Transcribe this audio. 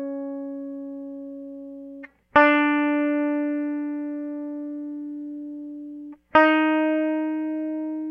(no speech)